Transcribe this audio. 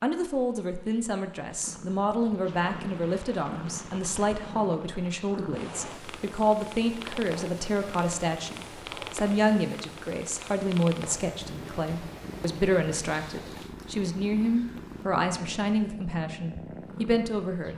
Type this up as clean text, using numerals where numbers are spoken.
Under the folds of her thin summer dress, the modelling of her back and of her lifted arms, and the slight hollow between her shoulder blades, recalled the faint curves of a terracotta statue, some young image of Grace, hardly more than sketched in clay. He was bitter and distracted. She was near him, her eyes were shining with compassion. He bent over her,